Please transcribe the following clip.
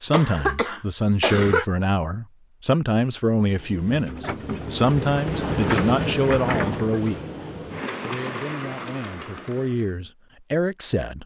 Sometimes the sun showed for an hour, sometimes for only a few minutes, sometimes it did not show at all for a week. They had been in that land for 4 years. Eric said